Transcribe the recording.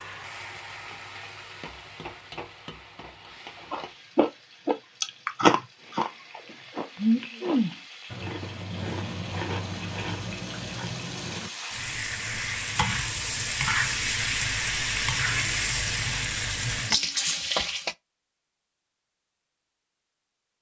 (no speech)